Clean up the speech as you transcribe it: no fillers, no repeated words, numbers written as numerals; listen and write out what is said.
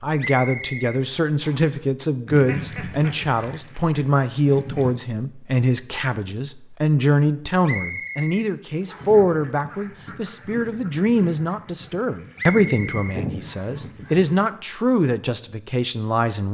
I gathered together certain certificates of goods and chattels, pointed my heel towards him and his cabbages, and journeyed townward. And in either case, forward or backward, the spirit of the dream is not disturbed. Everything to a man, he says. It is not true that justification lies in